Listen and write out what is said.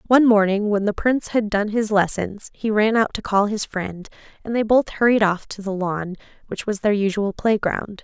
One morning, when the prince had done his lessons, he ran out to call his friend, and they both hurried off to the lawn, which was their usual playground.